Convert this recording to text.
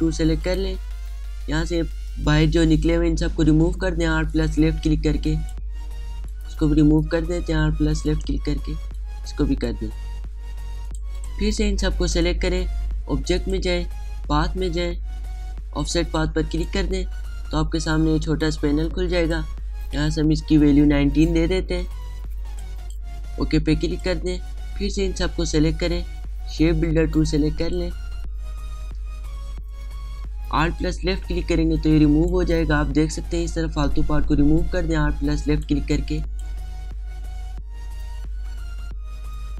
Tool select कर लें। यहाँ से बाहर जो निकले हुए इन सबको रिमूव कर दें Alt+ लेफ्ट क्लिक करके, उसको भी रिमूव कर देते हैं Alt+ लेफ्ट क्लिक करके, इसको भी कर दें। फिर से इन सबको सेलेक्ट करें, ऑब्जेक्ट में जाएं, पाथ में जाएं, ऑफसेट पाथ पर क्लिक कर दें तो आपके सामने ये छोटा सा पैनल खुल जाएगा। यहाँ से हम इसकी वैल्यू 19 दे देते हैं, ओके पे क्लिक कर दें। फिर से इन सबको सेलेक्ट करें, शेप बिल्डर टूल सेलेक्ट कर लें, Alt+ लेफ्ट क्लिक करेंगे तो ये रिमूव हो जाएगा। आप देख सकते हैं इस तरह फालतू पार्ट को रिमूव कर दें Alt+ लेफ्ट क्लिक करके।